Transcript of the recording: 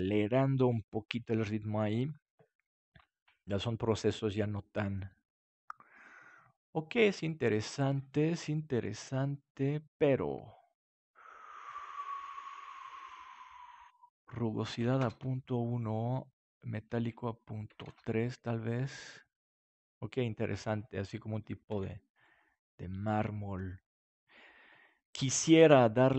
acelerando un poquito el ritmo ahí. Ya son procesos ya no tan... Ok, es interesante, pero... Rugosidad a 0.1, metálico a 0.3 tal vez. Ok, interesante, así como un tipo de mármol. Quisiera darle